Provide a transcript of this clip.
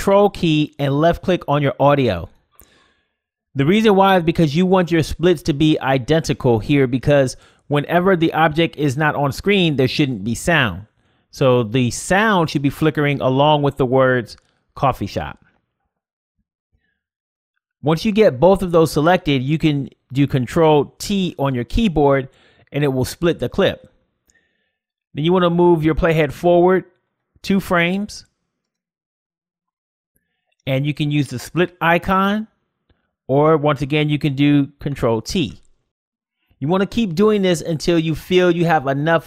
Control key and left click on your audio. The reason why is because you want your splits to be identical here, because whenever the object is not on screen, there shouldn't be sound. So the sound should be flickering along with the words coffee shop. Once you get both of those selected, you can do Control T on your keyboard and it will split the clip. Then you want to move your playhead forward 2 frames. And you can use the split icon, or once again, you can do Control T. You want to keep doing this until you feel you have enough